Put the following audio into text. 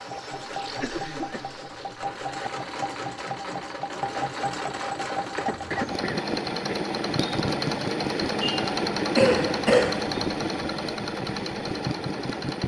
(no speech)